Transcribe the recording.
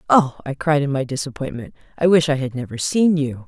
"Oh," I cried in my disappointment, "I wish I had never seen you."